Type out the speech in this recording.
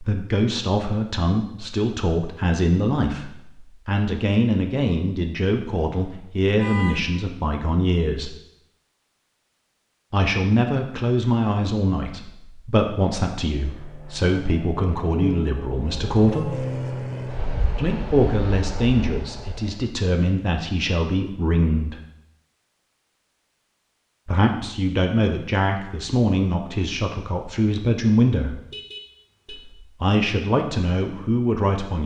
The ghost of her tongue still talked as in the life, and again did Job Caudle hear the monitions of bygone years. I shall never close my eyes all night, but what's that to you? So people can call you liberal, Mr. Caudle? To make Porker less dangerous, it is determined that he shall be ringed. Perhaps you don't know that Jack this morning knocked his shuttlecock through his bedroom window. I should like to know who would write upon